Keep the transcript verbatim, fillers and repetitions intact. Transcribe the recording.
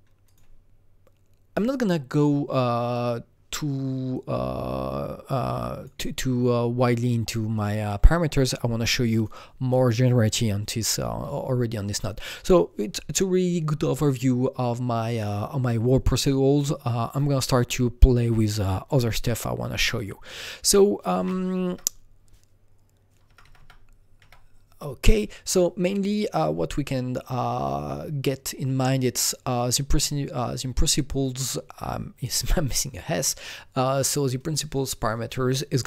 I'm not gonna go uh, too uh, uh, too, too uh, widely into my uh, parameters. I want to show you more generality on this uh, already on this node. So it's, it's a really good overview of my uh, of my word procedurals. Uh, I'm gonna start to play with uh, other stuff I want to show you. So. Um, Okay, so mainly uh, what we can uh, get in mind, it's uh, the, uh, the principles, um, is I'm missing a S, uh, so the principles parameters is